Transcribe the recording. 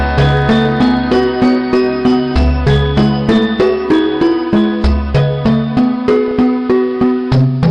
(no speech)